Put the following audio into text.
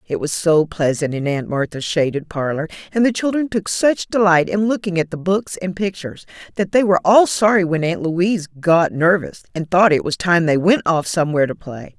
It was so pleasant in Aunt Martha's shaded parlor, and the children took such delight in looking at the books and pictures that they were all sorry when Aunt Louise got nervous and thought it was time they went off somewhere to play.